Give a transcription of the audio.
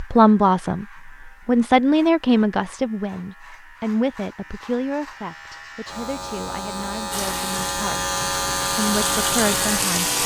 Plum Blossom, when suddenly there came a gust of wind, and with it a peculiar effect which hitherto I had not observed in these parts, and which recurred sometimes